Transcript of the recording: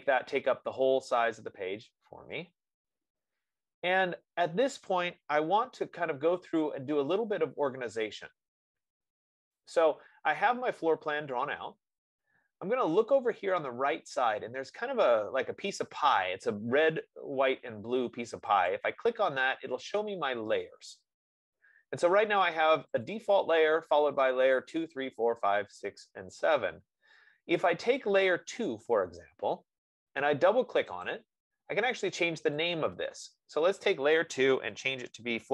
that take up the whole size of the page for me. And at this point, I want to kind of go through and do a little bit of organization. So I have my floor plan drawn out. I'm going to look over here on the right side, and there's kind of like a piece of pie. It's a red, white, and blue piece of pie. If I click on that, it'll show me my layers. And so right now I have a default layer followed by layer 2, 3, 4, 5, 6, and 7. If I take layer 2, for example, and I double click on it, I can actually change the name of this. So let's take layer 2 and change it to be